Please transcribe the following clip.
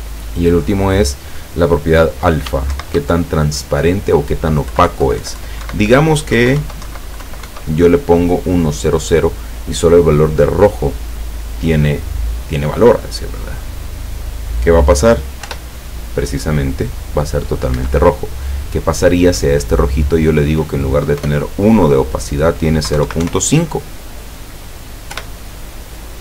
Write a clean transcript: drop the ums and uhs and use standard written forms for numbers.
Y el último es la propiedad alfa, qué tan transparente o qué tan opaco es. Digamos que yo le pongo 1, 0, 0 y solo el valor de rojo tiene valor, ¿sí, verdad? ¿Qué va a pasar? Precisamente va a ser totalmente rojo. ¿Qué pasaría si a este rojito yo le digo que en lugar de tener 1 de opacidad tiene 0.5?